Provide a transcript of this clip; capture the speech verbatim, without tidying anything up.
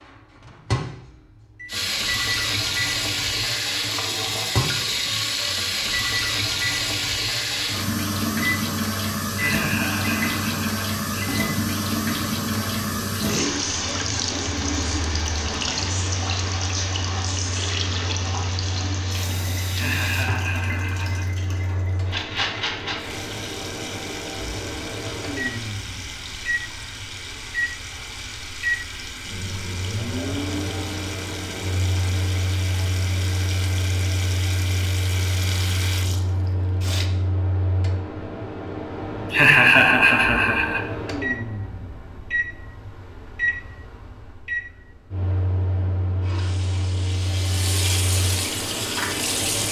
(no speech)